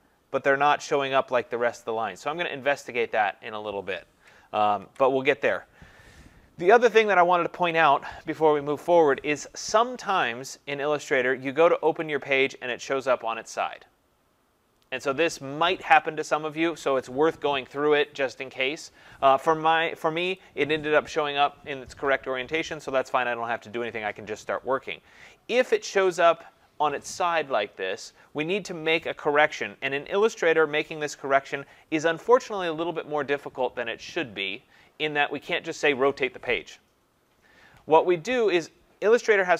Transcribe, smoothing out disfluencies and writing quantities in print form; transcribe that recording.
but they're not showing up like the rest of the line. So I'm going to investigate that in a little bit, but we'll get there. The other thing that I wanted to point out before we move forward is sometimes in Illustrator you go to open your page and it shows up on its side. And so this might happen to some of you, so it's worth going through it just in case. For me, it ended up showing up in its correct orientation, so that's fine. I don't have to do anything. I can just start working. If it shows up on its side like this, we need to make a correction. And in Illustrator, making this correction is unfortunately a little bit more difficult than it should be, in that we can't just say rotate the page. What we do is Illustrator has